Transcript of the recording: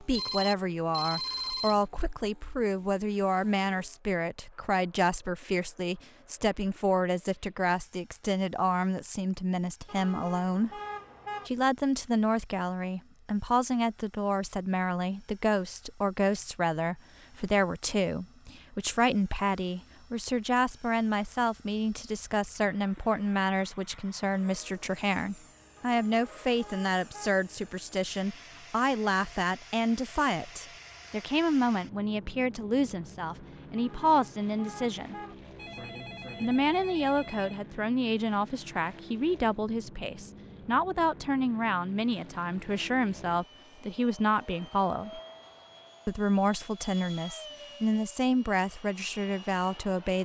speak, whatever you are, or I'll quickly prove whether you are man or spirit," cried Jasper fiercely, stepping forward as if to grasp the extended arm that seemed to menace him alone. She led them to the north gallery, and pausing at the door said merrily, "The ghost, or ghosts rather, for there were two, which frightened Paddy, were Sir Jasper and myself meeting to discuss certain important matters which concern Mr. Treherne. I have no faith in that absurd superstition. I laugh at and defy it." There came a moment when he appeared to lose himself, and he paused in indecision. When the man in the yellow coat had thrown the agent off his track, he redoubled his pace, not without turning round many a time to assure himself that he was not being followed. With remorseful tenderness, and in the same breath registered a vow to obey